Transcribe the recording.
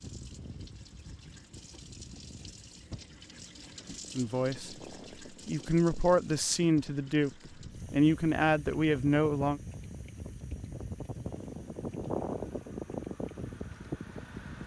And voice. You can report this scene to the Duke, and you can add that we have no longer